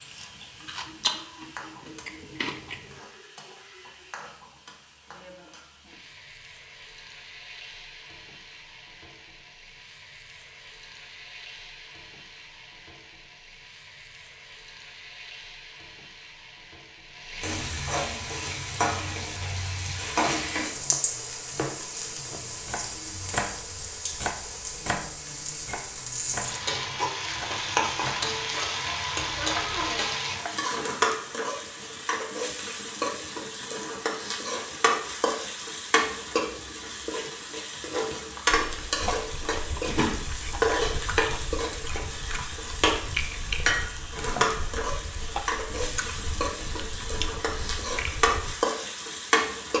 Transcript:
(no speech)